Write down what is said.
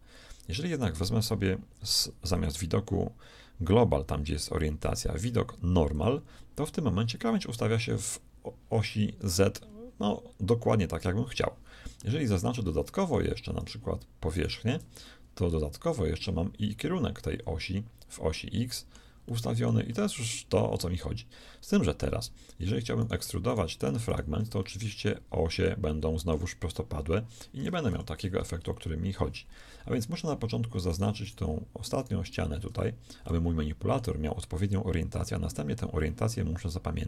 Jeżeli jednak wezmę sobie zamiast widoku global, tam gdzie jest orientacja, widok normal, to w tym momencie krawędź ustawia się w osi Z, no dokładnie tak, jakbym chciał. Jeżeli zaznaczę dodatkowo jeszcze na przykład powierzchnię, to dodatkowo jeszcze mam i kierunek tej osi w osi X ustawiony i to jest już to, o co mi chodzi. Z tym, że teraz, jeżeli chciałbym ekstrudować ten fragment, to oczywiście osie będą znowuż prostopadłe i nie będę miał takiego efektu, o którym mi chodzi. A więc muszę na początku zaznaczyć tą ostatnią ścianę tutaj, aby mój manipulator miał odpowiednią orientację, a następnie tę orientację muszę zapamiętać.